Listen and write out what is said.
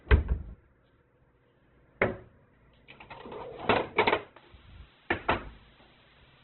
(no speech)